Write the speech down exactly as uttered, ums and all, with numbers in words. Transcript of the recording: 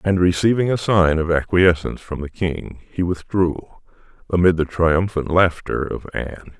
And receiving a sign of acquiescence from the king, he withdrew, amid the triumphant laughter of Anne.